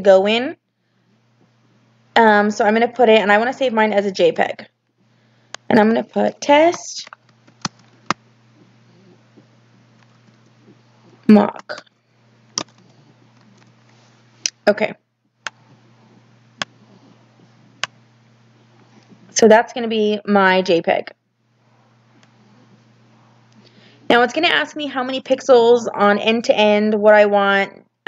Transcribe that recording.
going. So I'm going to put it, and I want to save mine as a JPEG. And I'm going to put test mock. Okay. So that's going to be my JPEG. Now it's going to ask me how many pixels on end to end, what I want,